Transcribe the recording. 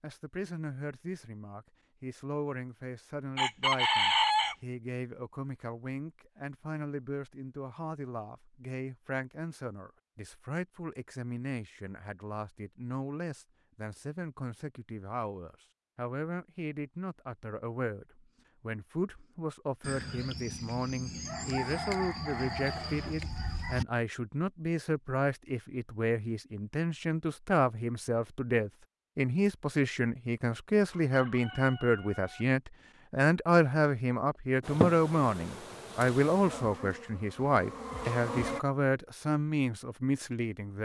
As the prisoner heard this remark, his lowering face suddenly brightened. He gave a comical wink and finally burst into a hearty laugh, gay, frank and sonorous. This frightful examination had lasted no less than 7 consecutive hours. However, he did not utter a word. When food was offered him this morning, he resolutely rejected it, and I should not be surprised if it were his intention to starve himself to death. In his position he can scarcely have been tampered with as yet, and I'll have him up here tomorrow morning. I will also question his wife. I have discovered some means of misleading them.